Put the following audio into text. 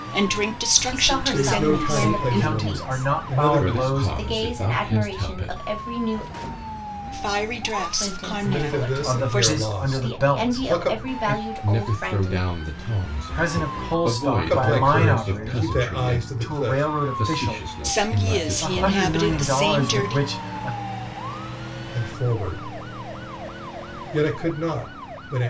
and drink destruction to his enemies. Accountants are not foul blows. The gaze and admiration of every new fiery drafts of cognac versus under the belt. Envy of every valued old friend. President Polestar by a mine operator to a railroad official. Some years he inhabited the same dirty. And forward. Yet I could not.